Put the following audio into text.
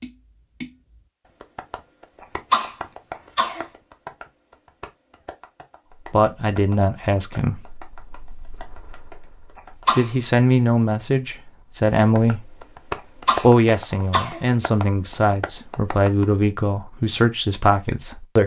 But I did not ask him. Did he send me no message? Said Emily. Oh yes, senor, and something besides, replied Ludovico, who searched his pockets.